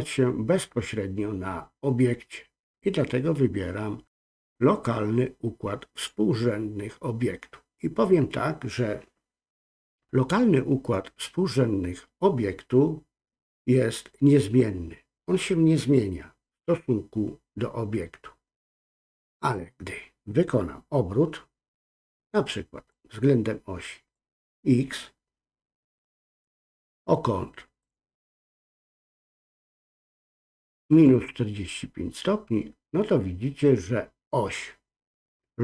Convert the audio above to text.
się bezpośrednio na obiekcie i dlatego wybieram lokalny układ współrzędnych obiektów. I powiem tak, że lokalny układ współrzędnych obiektów jest niezmienny. On się nie zmienia w stosunku do obiektu. Ale gdy wykonam obrót, na przykład względem osi X, o kąt minus 45 stopni, no to widzicie, że oś